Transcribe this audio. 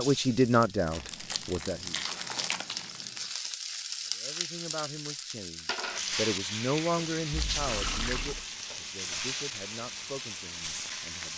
which he did not doubt was that everything about him was changed, that it was no longer in his power to make it, as though the bishop had not spoken to him and had